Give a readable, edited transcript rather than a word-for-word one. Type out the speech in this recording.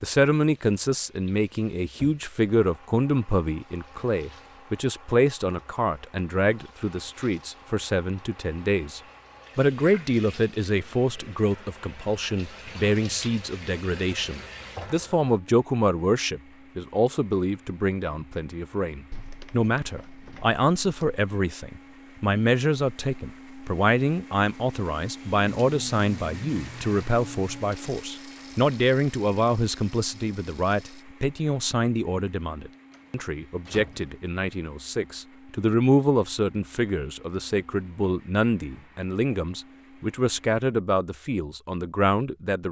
The ceremony consists in making a huge figure of Kondampavi in clay, which is placed on a cart and dragged through the streets for 7 to 10 days. But a great deal of it is a forced growth of compulsion, bearing seeds of degradation. This form of Jokumar worship is also believed to bring down plenty of rain. No matter, I answer for everything. My measures are taken, providing I am authorized by an order signed by you to repel force by force. Not daring to avow his complicity with the riot, Pétion signed the order demanded. The country objected in 1906 to the removal of certain figures of the sacred bull Nandi and lingams which were scattered about the fields on the ground that the